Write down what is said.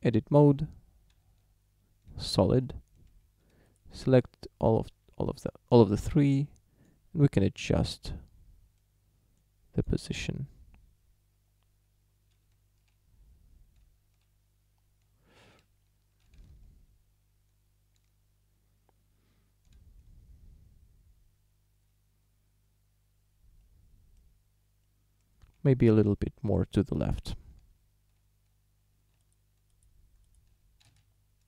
edit mode, solid, select all of the three, and we can adjust the position. Maybe a little bit more to the left.